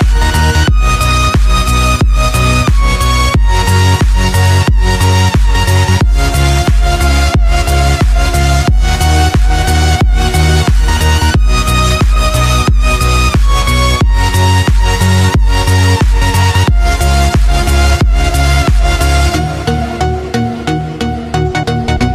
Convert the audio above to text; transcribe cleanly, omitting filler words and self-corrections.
(no speech)